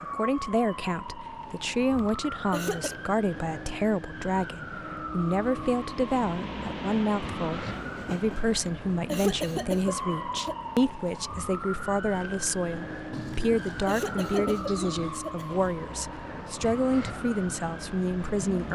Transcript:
According to their account, the tree on which it hung was guarded by a terrible dragon, who never failed to devour, at one mouthful, every person who might venture within his reach. Beneath which, as they grew farther out of the soil, appeared the dark and bearded visages of warriors, struggling to free themselves from the imprisoning earth.